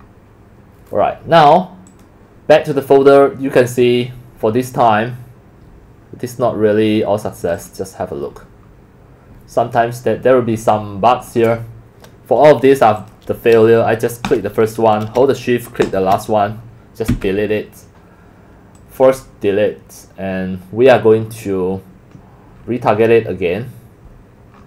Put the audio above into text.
Alright, now back to the folder. You can see for this time it is not really all success. Just have a look. Sometimes there will be some bugs here. For all of these are the failure. I just click the first one, hold the shift, click the last one, just delete it. Force delete, and we are going to retarget it again.